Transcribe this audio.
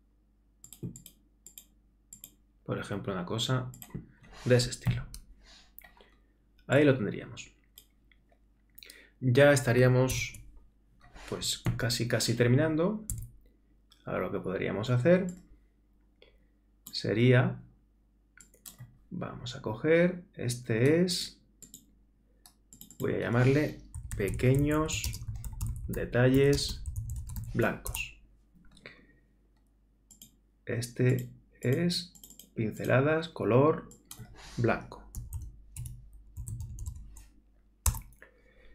Por ejemplo, una cosa de ese estilo. Ahí lo tendríamos. Ya estaríamos pues casi terminando. Ahora lo que podríamos hacer sería, vamos a coger, voy a llamarle pequeños detalles blancos. Este es pinceladas color blanco.